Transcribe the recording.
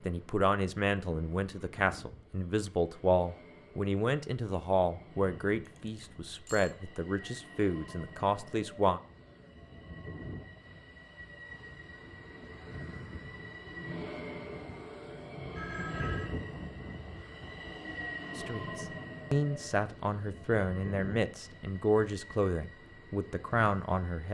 Then he put on his mantle and went to the castle, invisible to all. When he went into the hall, where a great feast was spread with the richest foods and the costliest wine, streets, the queen sat on her throne in their midst in gorgeous clothing, with the crown on her head.